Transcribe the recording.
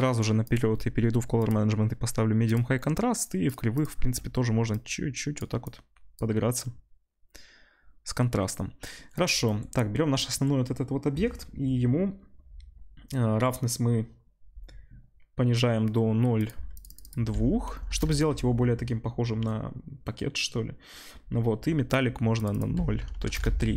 Сразу же наперед я перейду в Color Management и поставлю Medium High Contrast. И в кривых, в принципе, тоже можно чуть-чуть вот так вот подыграться с контрастом. Хорошо. Так, берем наш основной вот этот вот объект. И ему roughness мы понижаем до 0,2, чтобы сделать его более таким похожим на пакет, что ли. Ну вот, и металлик можно на 0.3.